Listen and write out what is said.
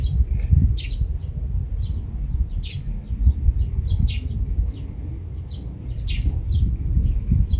(no speech)